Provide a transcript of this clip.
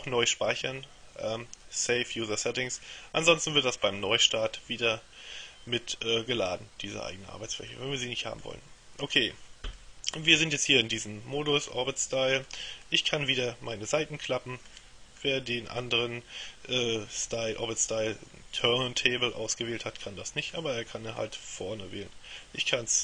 neu speichern. Save User Settings. Ansonsten wird das beim Neustart wieder mit geladen, diese eigene Arbeitsfläche, wenn wir sie nicht haben wollen. Okay, wir sind jetzt hier in diesem Modus Orbit Style. Ich kann wieder meine Seiten klappen. Wer den anderen Orbit Style Turntable ausgewählt hat, kann das nicht, aber er kann halt vorne wählen. Ich kann es